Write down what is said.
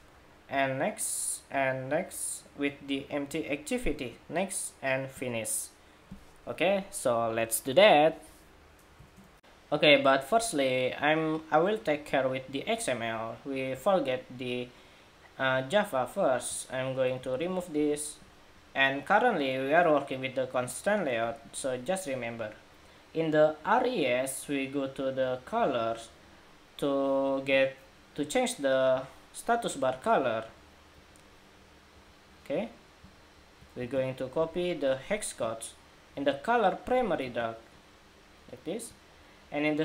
and next with the empty activity, next and finish. Okay, so let's do that. Okay, but firstly I will take care with the XML. We forget the Java first. I'm going to remove this, and currently we are working with the constraint layout, so just remember in the RES we go to the colors to change the status bar color. Okay, we're going to copy the hex codes in the color primary dark like this, and in the